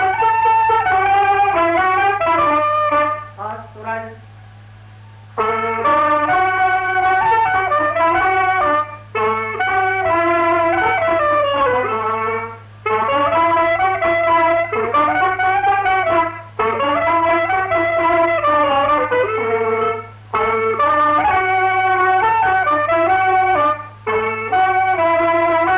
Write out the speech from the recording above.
(no speech)